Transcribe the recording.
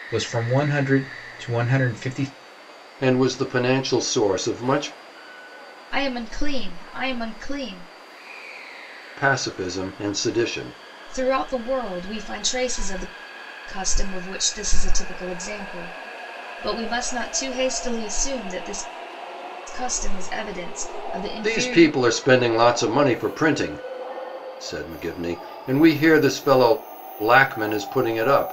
was from 100 to 150 and was the financial source of much I am unclean, I am unclean pacifism and sedition. Throughout the world we find traces of the custom of which this is a typical example. But we must not too hastily assume that this custom is evidence of the inferior... These people are spending lots of money for printing, said McGivney, and we hear this fellow Lackman is putting it up.